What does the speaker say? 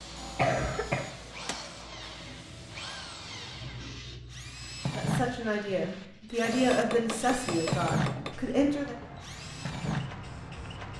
That's such an idea. The idea of the necessity of God could enter the...